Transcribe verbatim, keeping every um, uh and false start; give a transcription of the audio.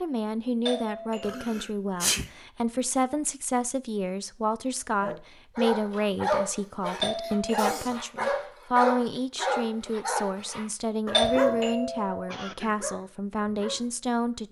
a man who knew that rugged country well, and for seven successive years Walter Scott made a raid, as he called it, into that country, following each stream to its source and studying every ruined tower or castle from foundation stone to